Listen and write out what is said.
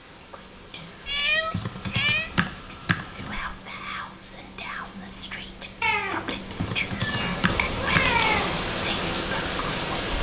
squeezed throughout the house and down the street, from lips to ears, and round they spoke